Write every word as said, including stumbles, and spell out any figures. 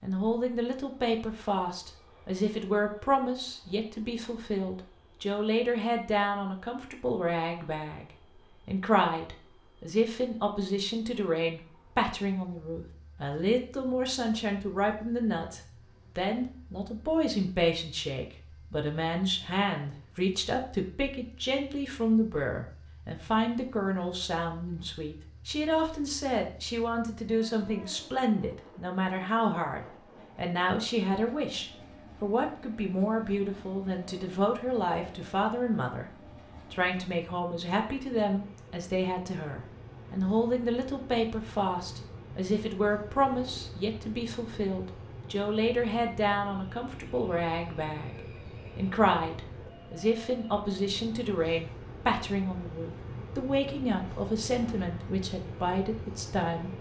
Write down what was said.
and holding the little paper fast, as if it were a promise yet to be fulfilled, Jo laid her head down on a comfortable rag bag and cried, as if in opposition to the rain pattering on the roof. A little more sunshine to ripen the nut. Then not a boy's impatient shake, but a man's hand reached up to pick it gently from the burr and find the kernel sound and sweet. She had often said she wanted to do something splendid, no matter how hard, and now she had her wish. For what could be more beautiful than to devote her life to father and mother, trying to make home as happy to them as they had to her, and holding the little paper fast, as if it were a promise yet to be fulfilled. Jo laid her head down on a comfortable rag bag and cried, as if in opposition to the rain pattering on the roof. The waking up of a sentiment which had bided its time